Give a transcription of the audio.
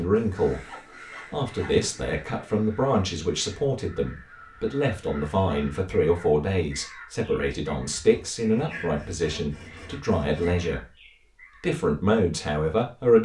wrinkle. After this, they are cut from the branches which supported them, but left on the vine for 3 or 4 days, separated on sticks in an upright position to dry at leisure. Different modes, however, are